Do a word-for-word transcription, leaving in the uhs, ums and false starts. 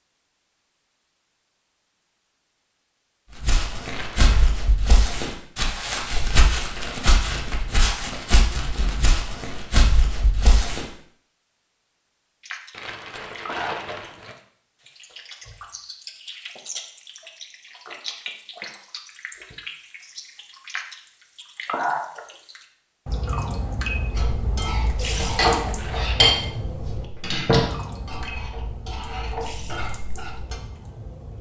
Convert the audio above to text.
(no speech)